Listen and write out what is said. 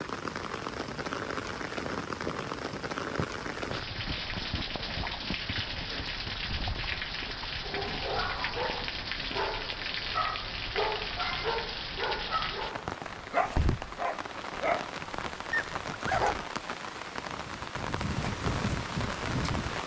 (no speech)